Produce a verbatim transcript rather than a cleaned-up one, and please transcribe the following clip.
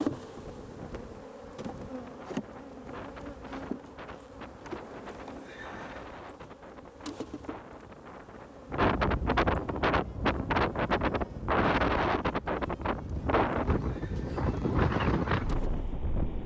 (no speech)